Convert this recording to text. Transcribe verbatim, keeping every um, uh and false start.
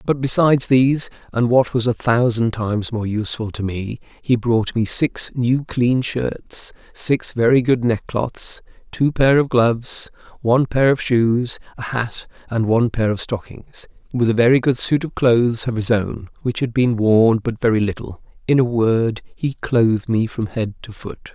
But besides these, and what was a thousand times more useful to me, he brought me six new clean shirts, six very good neckcloths, two pair of gloves, one pair of shoes, a hat, and one pair of stockings, with a very good suit of clothes of his own, which had been worn but very little. In a word, he clothed me from head to foot.